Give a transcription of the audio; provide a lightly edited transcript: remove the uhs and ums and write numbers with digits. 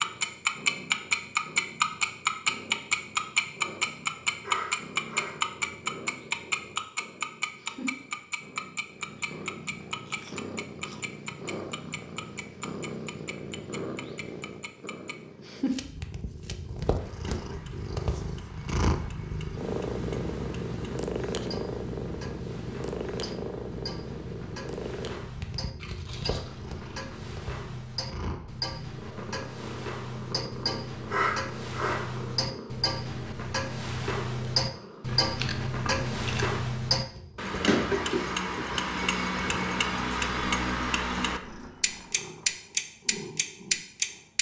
(no speech)